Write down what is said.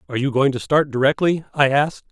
"Are you going to start directly?" I asked.